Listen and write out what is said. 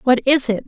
What is it?